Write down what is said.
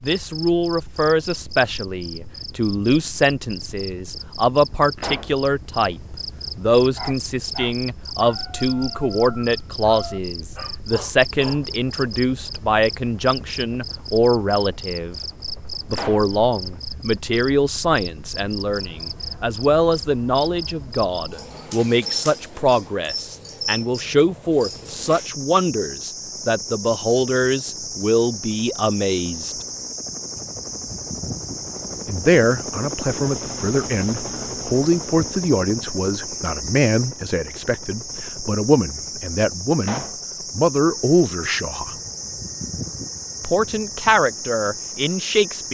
This rule refers especially to loose sentences of a particular type, those consisting of two coordinate clauses, the second introduced by a conjunction or relative. Before long, material science and learning, as well as the knowledge of God, will make such progress and will show forth such wonders that the beholders will be amazed. And there, on a platform at the further end, holding forth to the audience was not a man, as I had expected, but a woman, and that woman, Mother Oldershaw. Important character in Shakespeare.